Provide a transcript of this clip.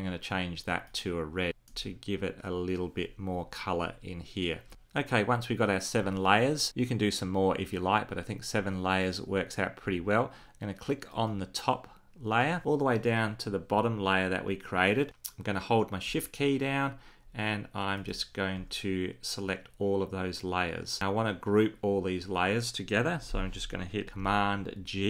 I'm going to change that to a red to give it a little bit more color in here. Okay, once we've got our 7 layers, you can do some more if you like, but I think 7 layers works out pretty well. I'm going to click on the top layer all the way down to the bottom layer that we created. I'm going to hold my shift key down and I'm just going to select all of those layers. Now I want to group all these layers together, so I'm just going to hit Command G